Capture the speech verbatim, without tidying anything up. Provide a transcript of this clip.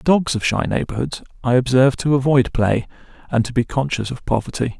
Dogs of shy neighbourhoods I observe to avoid play and to be conscious of poverty.